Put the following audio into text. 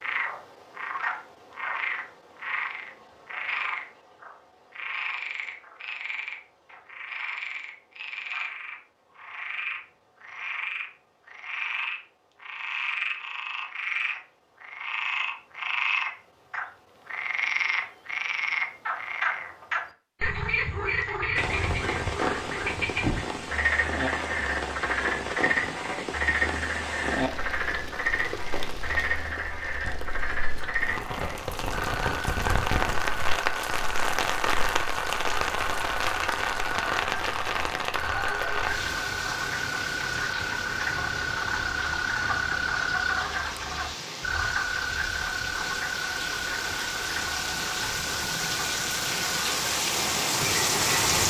(no speech)